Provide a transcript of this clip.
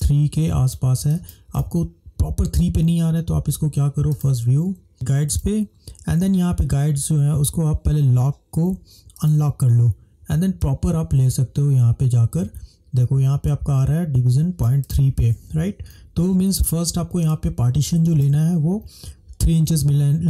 3 के आसपास है। आपको प्रॉपर 3 पे नहीं आ रहा है तो आप इसको क्या करो, फर्स्ट व्यू गाइड्स पे, एंड देन यहाँ पे गाइड्स जो है उसको आप पहले लॉक को अनलॉक कर लो, एंड देन प्रॉपर आप ले सकते हो। यहाँ पे जाकर देखो यहाँ पे आपका आ रहा है डिवीज़न 0.3 पे, राइट। तो मीन्स फर्स्ट आपको यहाँ पे पार्टीशन जो लेना है वो 3 इंचेस में